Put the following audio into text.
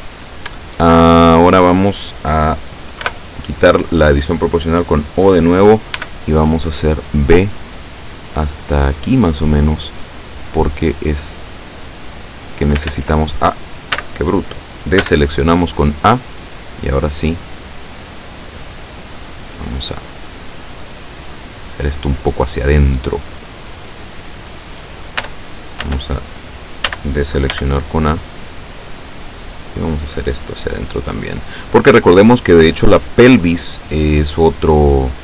Ahora vamos a quitar la adición proporcional con O de nuevo y vamos a hacer B hasta aquí más o menos, porque es que necesitamos A. ¡Qué bruto! Deseleccionamos con A y ahora sí vamos a hacer esto un poco hacia adentro. Vamos a deseleccionar con A y vamos a hacer esto hacia adentro también, porque recordemos que de hecho la pelvis es otro